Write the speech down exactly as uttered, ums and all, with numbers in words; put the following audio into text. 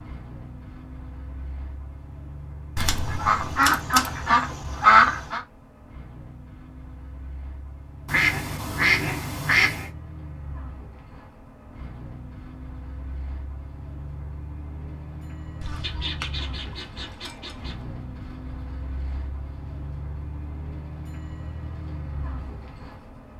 (no speech)